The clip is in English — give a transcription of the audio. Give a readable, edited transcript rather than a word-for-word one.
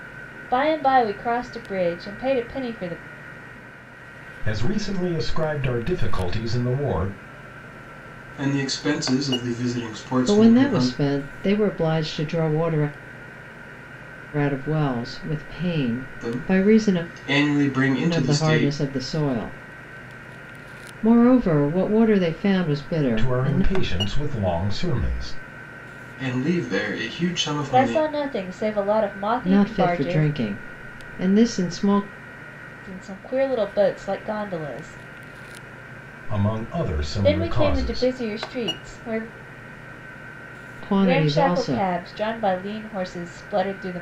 By and by we crossed a bridge, and paid a penny for the... Has recently ascribed our difficulties in the war and the expenses of the visiting sportsmen. But when that was spent, they were obliged to draw water out of wells with pain by reason of annually bring into the hardness of the soil. Moreover, what water they found was bitter. To our impatience with long sermons. And leave there a huge sum of money. That's not nothing, save a lot of moth-eaten barges. Not fit for drinking. And this in small... in some queer little boats like gondolas. Among other similar causes. Then we came into busier streets, where quantities ramshackle cabs drawn by lean horses spluttered through the